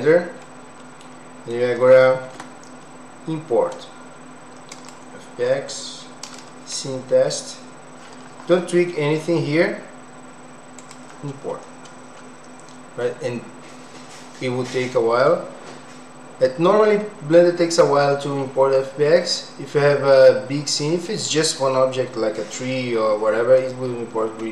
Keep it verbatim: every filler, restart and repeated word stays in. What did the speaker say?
E agora import fpx scene test. Don't tweak anything here. Import, right? And it will take a while. But normally Blender takes a while to import F P X. If you have a big scene, if it's just one object like a tree or whatever, it will import really